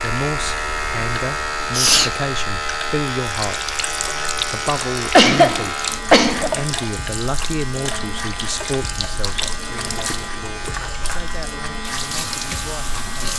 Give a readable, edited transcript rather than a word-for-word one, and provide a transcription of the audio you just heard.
remorse, anger, mortification fill your heart. Above all, envy of the lucky immortals who disport themselves.